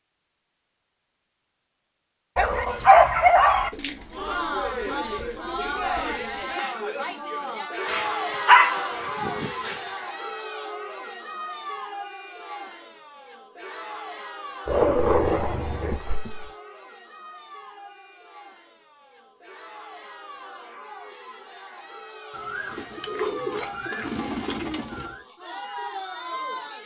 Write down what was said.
(no speech)